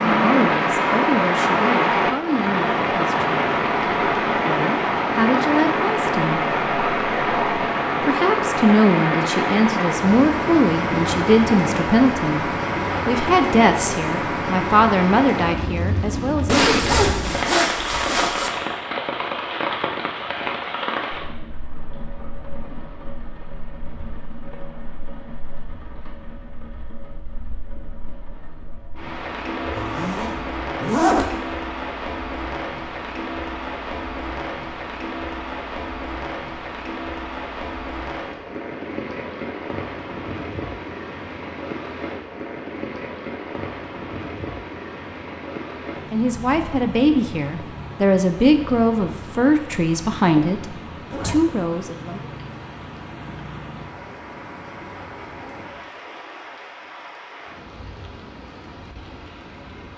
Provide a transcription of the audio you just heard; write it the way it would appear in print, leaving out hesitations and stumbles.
Oh, yes, everywhere she went Pollyanna met the question, "Well, how did you like Boston?" Perhaps to no one did she answer this more fully than she did to Mr. Pendleton. "We've had deaths here. My father and mother died here, as well as and his wife had a baby here. There is a big grove of fir trees behind it, 2 rows of lumber.